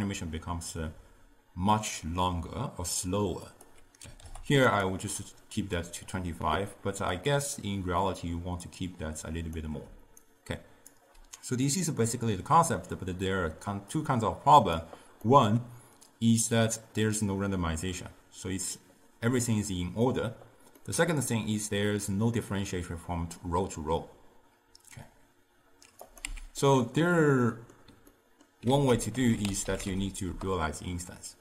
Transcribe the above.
animation becomes much longer or slower. Here I will just keep that to 25, but I guess in reality you want to keep that a little bit more. Okay, so this is basically the concept, but there are two kinds of problem. One is that there's no randomization, so everything is in order. The second thing is there's no differentiation from row to row. Okay, so one way to do is that you need to realize instance.